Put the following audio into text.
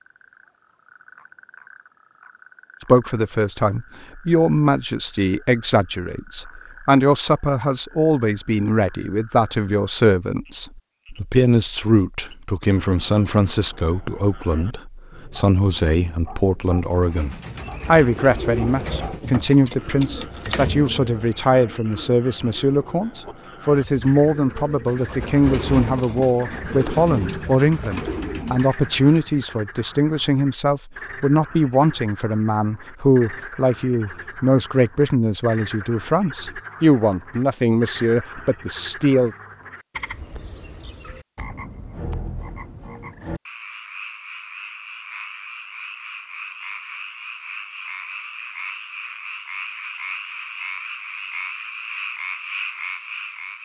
Spoke for the first time. Your Majesty exaggerates, and your supper has always been ready with that of your servants. The pianist's route took him from San Francisco to Oakland, San Jose, and Portland, Oregon. I regret very much, continued the prince, that you should have retired from the service, Monsieur le Comte, for it is more than probable that the king will soon have a war with Holland or England, and opportunities for distinguishing himself would not be wanting for a man who, like you, knows Great Britain as well as you do France. You want nothing, monsieur, but the steel.